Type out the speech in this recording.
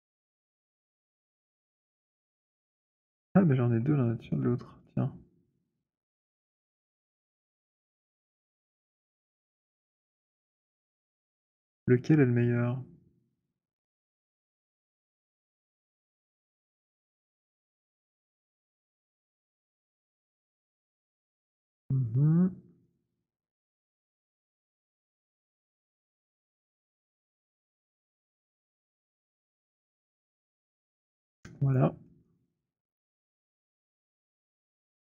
Ah, mais j'en ai 2 l'un sur l'autre, tiens. Lequel est le meilleur? Mmh mh. Voilà.